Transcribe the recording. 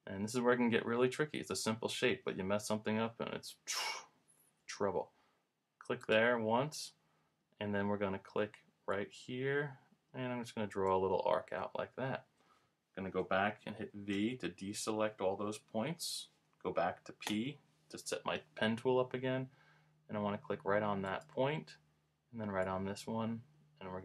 And this is where it can get really tricky. It's a simple shape, but you mess something up and it's trouble. Click there once, and then we're going to click right here, and I'm just going to draw a little arc out like that. I'm going to go back and hit V to deselect all those points. Go back to P to set my pen tool up again, and I want to click right on that point, and then right on this one, and we're